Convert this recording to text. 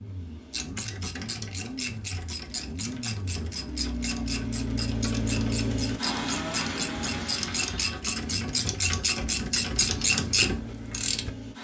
(no speech)